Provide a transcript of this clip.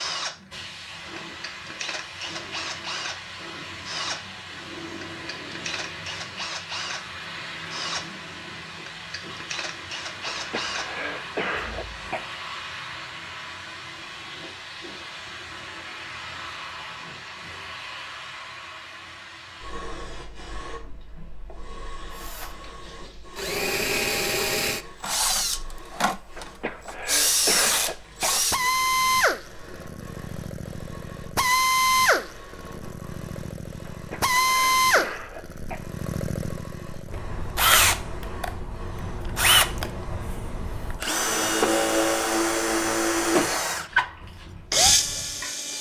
(no speech)